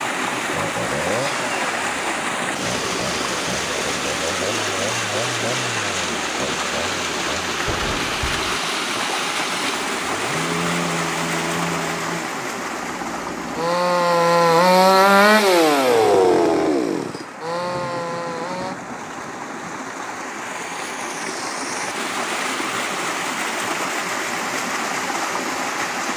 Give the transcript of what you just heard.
(no speech)